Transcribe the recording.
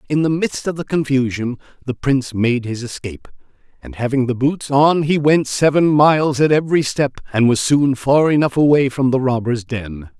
In the midst of the confusion, the prince made his escape, and having the boots on, he went 7 miles at every step, and was soon far enough away from the robber's den.